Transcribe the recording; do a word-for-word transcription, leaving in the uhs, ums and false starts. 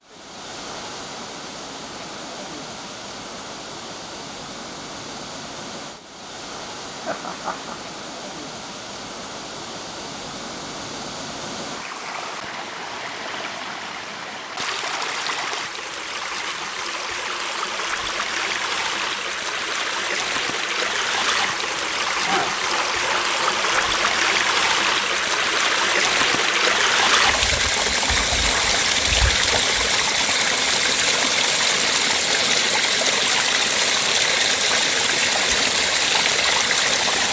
(no speech)